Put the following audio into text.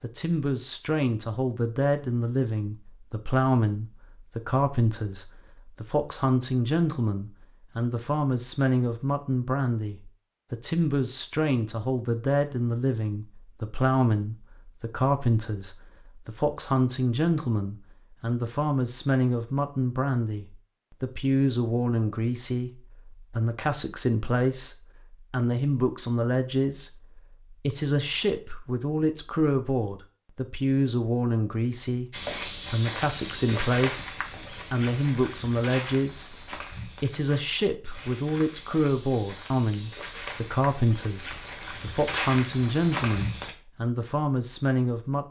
The timbers strain to hold the dead and the living, the ploughmen, the carpenters, the fox-hunting gentlemen, and the farmers smelling of mutton brandy. The timbers strain to hold the dead and the living, the ploughmen, the carpenters, the fox-hunting gentlemen, and the farmers smelling of mutton brandy. The pews are worn and greasy, and the cassocks in place, and the hymn books on the ledges. It is a ship with all its crew aboard. The pews are worn and greasy, and the cassocks in place, and the hymn books on the ledges. It is a ship with all its crew aboard. Ploughmen, the carpenters, the fox-hunting gentlemen, and the farmers smelling of mutton.